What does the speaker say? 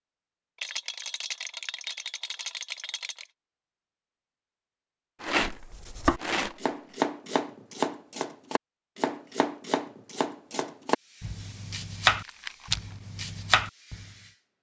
(no speech)